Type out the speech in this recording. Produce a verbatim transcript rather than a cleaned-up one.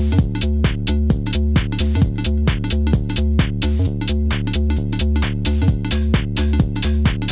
(no speech)